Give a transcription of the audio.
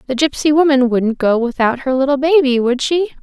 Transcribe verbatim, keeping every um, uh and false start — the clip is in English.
The gypsy woman wouldn't go without her little baby, would she?